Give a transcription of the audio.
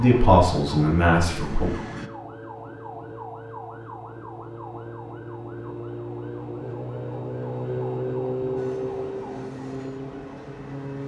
The Apostles and the Mass for Pope.